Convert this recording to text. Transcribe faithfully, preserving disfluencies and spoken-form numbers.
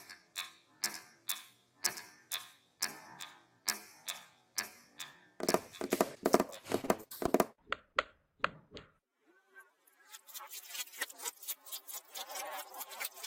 (no speech)